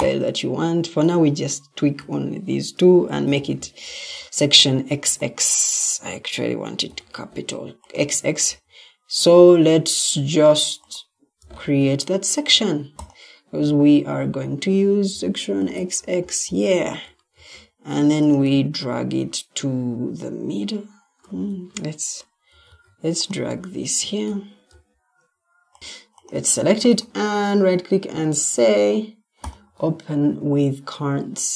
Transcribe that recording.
style that you want. For now, we just tweak only these two and make it section XX. I actually want it capital XX. So let's just create that section, because we are going to use section XX, yeah. And then we drag it to the middle. Let's drag this here. Let's select it and right click and say open with current